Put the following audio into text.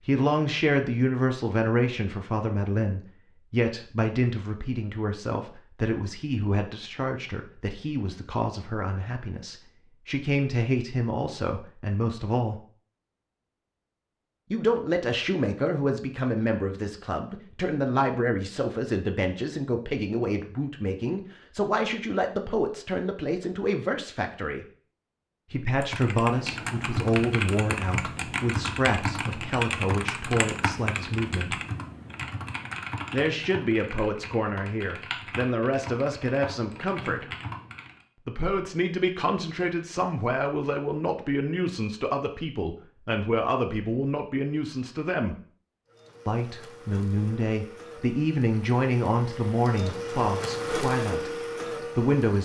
He had long shared the universal veneration for Father Madeleine, yet by dint of repeating to herself that it was he who had discharged her, that he was the cause of her unhappiness, she came to hate him also, and most of all. "You don't let a shoemaker who has become a member of this club turn the library sofas into benches and go pegging away at boot-making, so why should you let the poets turn the place into a verse factory?" He patched her bodice, which was old and worn out, with scraps of calico which tore at the slightest movement. "There should be a poet's corner here. Then the rest of us could have some comfort." "The poets need to be concentrated somewhere where they will not be a nuisance to other people, and where other people will not be a nuisance to them." Light, no noonday, the evening joining on to the morning, fogs, twilight. The window is